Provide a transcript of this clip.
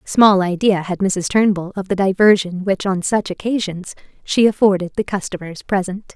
Small idea had Mrs. Turnbull of the diversion which on such occasions she afforded the customers present.